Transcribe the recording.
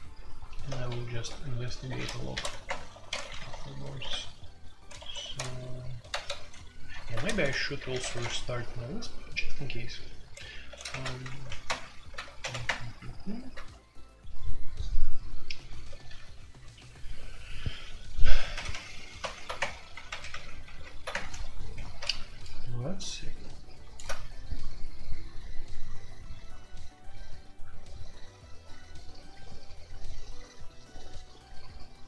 And I will just investigate a lot afterwards. So yeah, maybe I should also restart my list just in case. Let's see.